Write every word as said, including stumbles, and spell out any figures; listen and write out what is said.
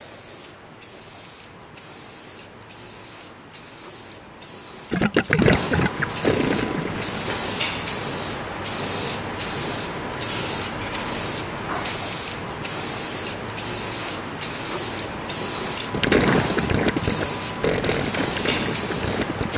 (no speech)